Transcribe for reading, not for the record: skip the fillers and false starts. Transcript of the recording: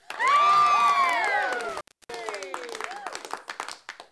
(no speech)